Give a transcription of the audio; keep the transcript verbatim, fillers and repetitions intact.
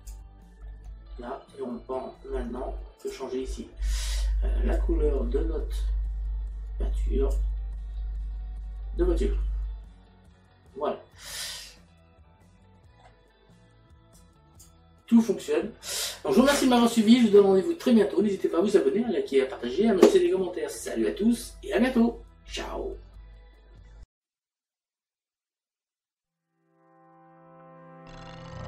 Là, et on va maintenant se changer ici euh, la couleur de notre peinture de voiture. Voilà. Tout fonctionne. Donc je vous remercie de m'avoir suivi, je vous donne rendez-vous très bientôt. N'hésitez pas à vous abonner, à liker, à partager, à me laisser des commentaires. Salut à tous et à bientôt. Ciao.